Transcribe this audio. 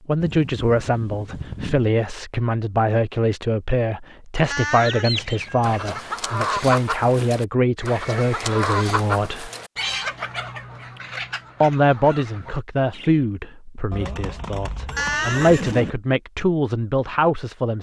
When the judges were assembled, Phyleus, commanded by Hercules to appear, testified against his father and explained how he had agreed to offer Hercules a reward. "On their bodies and cook their food," Prometheus thought, "and later they could make tools and build houses for themselves.